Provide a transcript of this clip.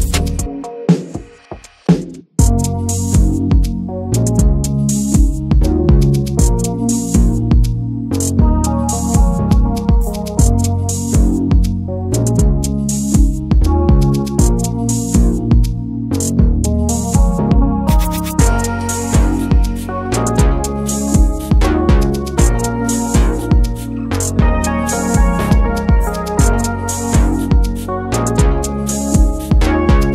(no speech)